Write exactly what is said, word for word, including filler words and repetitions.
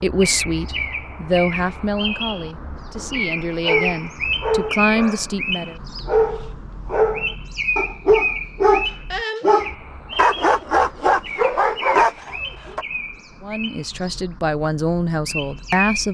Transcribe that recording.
It was sweet, though half melancholy, to see Enderley again, to climb the steep meadow. One is trusted by one's own household. Mass of